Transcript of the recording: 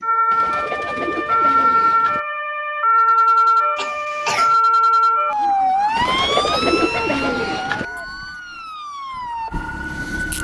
(no speech)